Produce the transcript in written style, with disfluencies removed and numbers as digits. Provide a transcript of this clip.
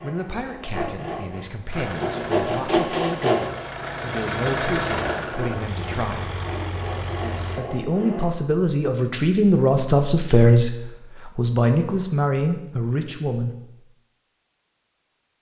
When the pirate captain and his companions were brought before the governor, he made no pretense of putting them to trial. But the only possibility of retrieving the Rostóvs' affairs was by Nicholas marrying a rich woman.